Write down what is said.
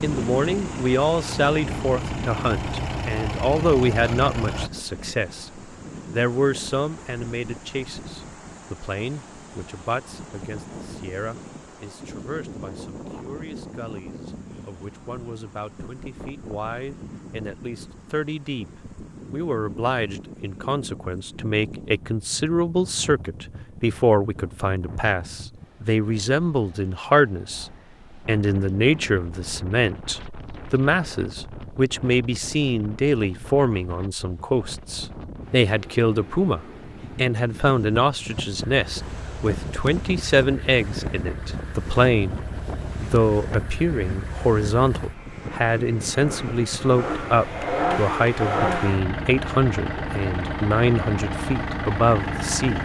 In the morning, we all sallied forth to hunt, and although we had not much success, there were some animated chases. The plain, which abuts against the Sierra, is traversed by some curious gullies, of which one was about 20 feet wide and at least 30 deep. We were obliged, in consequence, to make a considerable circuit before we could find a pass. They resembled in hardness, and in the nature of the cement, the masses which may be seen daily forming on some coasts. They had killed a puma, and had found an ostrich's nest with 27 eggs in it. The plain, though appearing horizontal, had insensibly sloped up to a height of between 800 and 900 feet above the sea.